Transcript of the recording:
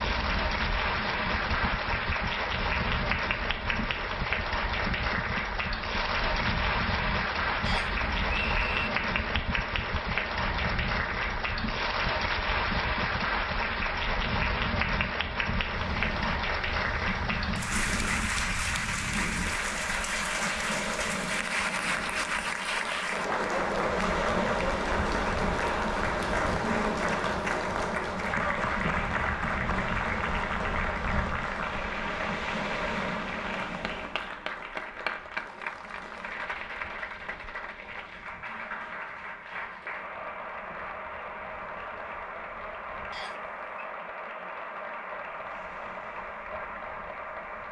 (no speech)